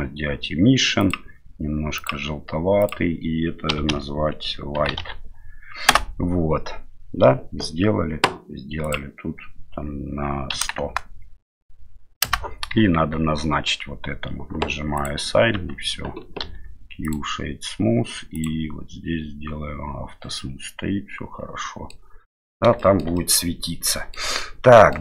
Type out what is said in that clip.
делать emission, немножко желтоватый, и это назвать light. Вот, да, сделали тут там на 100. И надо назначить вот этому. Нажимаю Assign, и все. Q Shade Smooth, и вот здесь сделаю автосмуth. Стоит, все хорошо. Да, там будет светиться. Так.